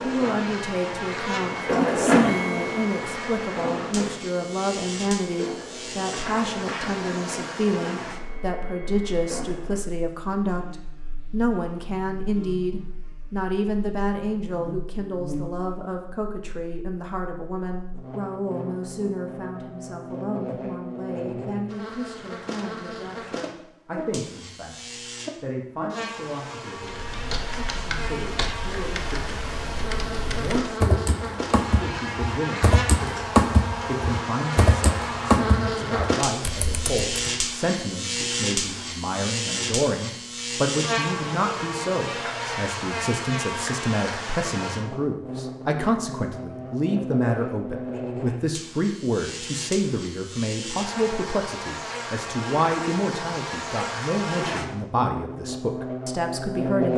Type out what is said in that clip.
We will undertake to account for that seemingly inexplicable mixture of love and vanity, that passionate tenderness of feeling, that prodigious duplicity of conduct. No one can, indeed, not even the bad angel who kindles the love of coquetry in the heart of a woman. Raoul no sooner found himself alone with Marmalade than he kissed her hand with rapture. I think, in fact, that a final philosophy it confines itself to about life as a whole. Sentiments which may be admiring and adoring, but which need not be so, as the existence of systematic pessimism proves. I consequently leave the matter open, with this brief word to save the reader from a possible perplexity as to why immortality got no mention in the body of this book. Steps could be heard in